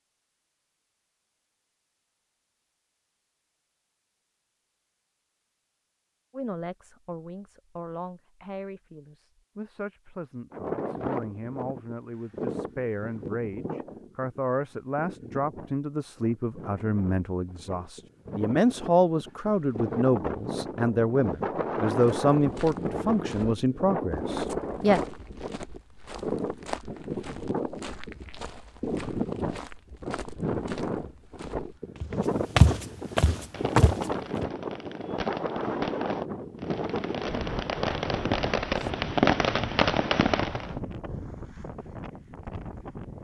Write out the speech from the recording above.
We no legs or wings or long, hairy feelers. With such pleasant thoughts filling him alternately with despair and rage, Carthoris at last dropped into the sleep of utter mental exhaustion. The immense hall was crowded with nobles and their women, as though some important function was in progress. Yes.